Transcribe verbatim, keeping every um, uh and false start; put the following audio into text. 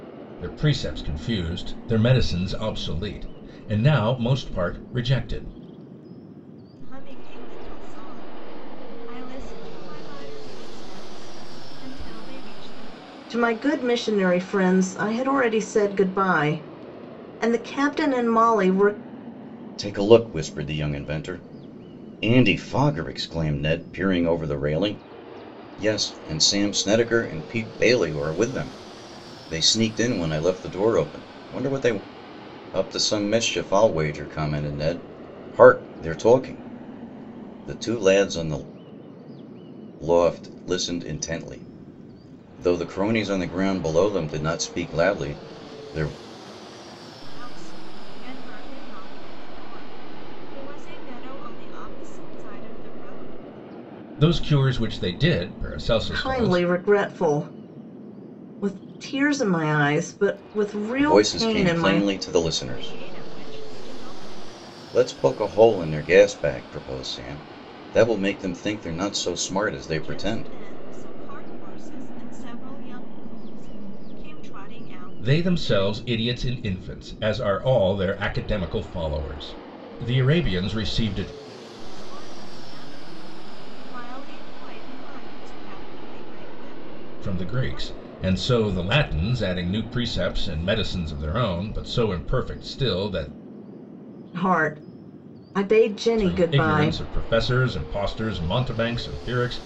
their precepts confused, their medicines obsolete, and now most part rejected. Humming English song, I listened to my mother's footsteps until they reached them. To my good missionary friends, I had already said goodbye, and the captain and Molly were... Take a look, whispered the young inventor. Andy Fogger, exclaimed Ned, peering over the railing. Yes, and Sam Snedeker and Pete Bailey are with them. They sneaked in when I left the door open. Wonder what they... Up to some mischief, I'll wager, commented Ned. Hark, they're talking. The two lads on the loft listened intently. Though the cronies on the ground below them did not speak loudly, their... Those cures which they did, Paracelsus kindly regretful, with tears in my eyes, but with real voices pain came in plainly my... to the listeners. Let's poke a hole in their gas bag, proposed Sam. That will make them think they're not so smart as they pretend. They themselves idiots and infants, as are all their academical followers. The Arabians received it. From the Greeks, and so the Latins, adding new precepts and medicines of their own, but so imperfect still that... Hard. I bade Jenny goodbye. Ignorance of professors, impostors, mountebanks, empirics,